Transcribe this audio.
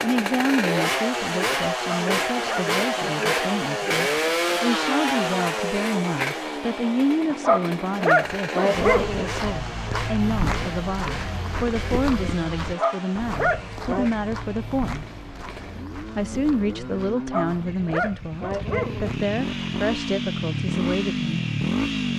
In examining the truth of this question with such diversity of acquaintances, we shall do well to bear in mind that the union of soul and body exists as the work of the soul, and not of the body. For the form does not exist for the matter, but the matter for the form. I soon reached the little town where the maiden dwelt, but there fresh difficulties awaited me.